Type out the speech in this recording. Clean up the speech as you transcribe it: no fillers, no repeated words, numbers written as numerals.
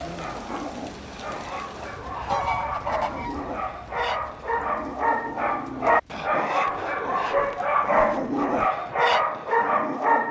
(no speech)